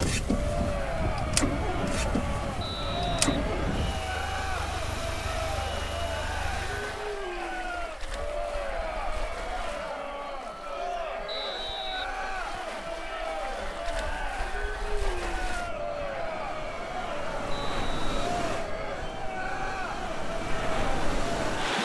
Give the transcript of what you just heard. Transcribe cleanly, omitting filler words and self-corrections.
(no speech)